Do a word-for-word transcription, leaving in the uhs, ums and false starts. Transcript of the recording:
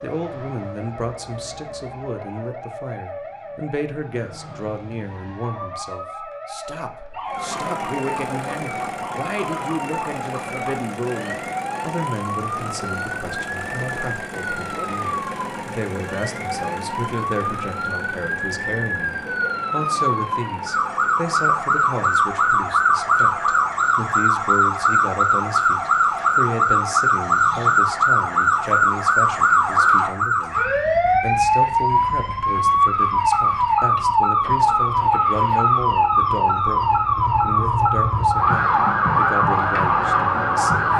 The old woman then brought some sticks of wood and lit the fire, and bade her guest draw near and warm himself. Stop! Stop, you wicked man! Why did you look into the forbidden room? Other men would have considered the question a more practical point of view. They would have asked themselves whither their projectile carriage was carrying them. Not so with these. They sought for the cause which produced this effect. With these words he got up on his feet, for he had been sitting all this time in Japanese fashion with his feet under him, and stealthily crept towards the forbidden spot. Last, when the priest felt he could run no more, the dawn broke, and with the darkness of night, the goblin vanished and he was safe.